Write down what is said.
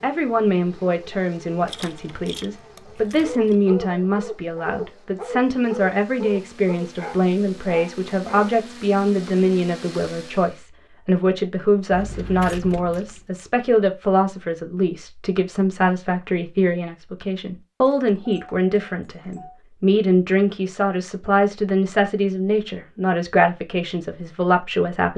Everyone may employ terms in what sense he pleases, but this in the meantime must be allowed, that sentiments are every day experienced of blame and praise which have objects beyond the dominion of the will or choice, and of which it behooves us, if not as moralists, as speculative philosophers at least, to give some satisfactory theory and explication. Cold and heat were indifferent to him. Meat and drink he sought as supplies to the necessities of nature, not as gratifications of his voluptuous appetite.